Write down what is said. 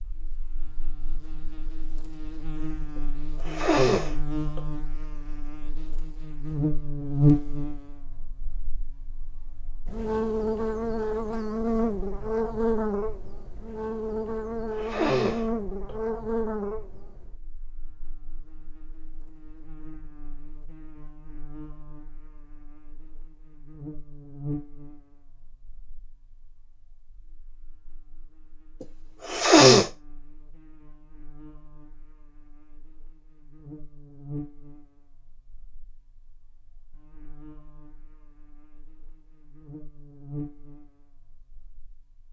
(no speech)